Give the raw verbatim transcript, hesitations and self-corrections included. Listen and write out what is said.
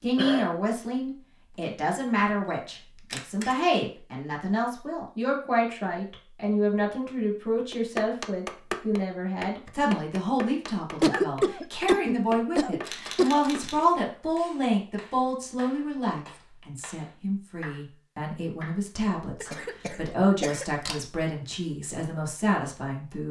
dinging or whistling. It doesn't matter which. Listen, behave, and nothing else will. You're quite right, and you have nothing to reproach yourself with. You never had. Suddenly, the whole leaf toppled and fell, carrying the boy with it. And while he sprawled at full length, the fold slowly relaxed and set him free. And ate one of his tablets, but Ojo stuck to his bread and cheese as the most satisfying food.